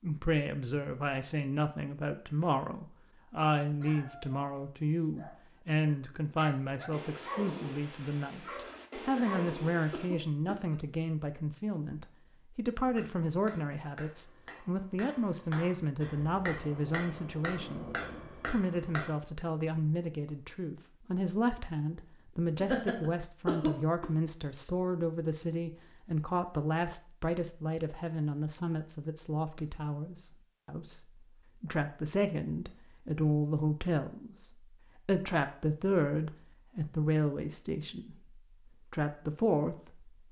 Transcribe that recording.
Pray observe I say nothing about tomorrow. I leave tomorrow to you, and confine myself exclusively to the night." Having on this rare occasion nothing to gain by concealment, he departed from his ordinary habits, and with the utmost amazement at the novelty of his own situation, permitted himself to tell the unmitigated truth. On his left hand the majestic west front of York Minster soared over the city and caught the last brightest light of heaven on the summits of its lofty towers. Track the second at all the hotels. Track the third at the railway station. Track the fourth